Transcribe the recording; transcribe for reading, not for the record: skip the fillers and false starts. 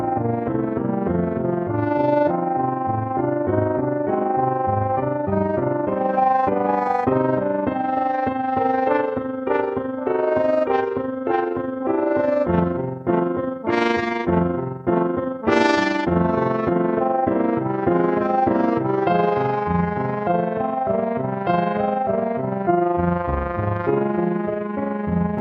(no speech)